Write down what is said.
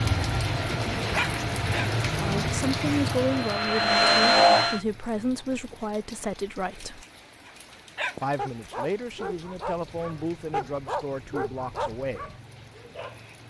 Something was going wrong with Natalie, and her presence was required to set it right. 5 minutes later, she was in a telephone booth in a drugstore 2 blocks away.